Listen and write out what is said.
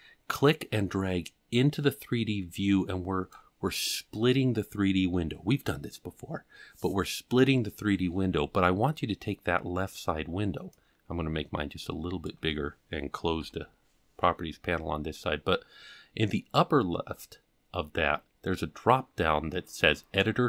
click and drag into the 3D view, and we're splitting the 3D window. We've done this before, but we're splitting the 3D window. But I want you to take that left side window. I'm going to make mine just a little bit bigger and close the properties panel on this side. But in the upper left of that, there's a drop down that says Editor